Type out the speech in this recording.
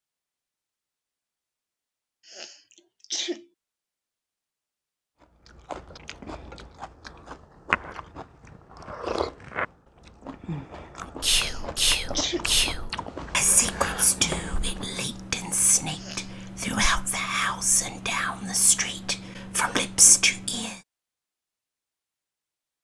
A secret stew, it leaked and sneaked throughout the house and down the street, from lips to ears.